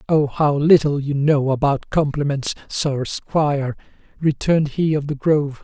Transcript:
"Oh, how little you know about compliments, Sir Squire," returned he of the Grove.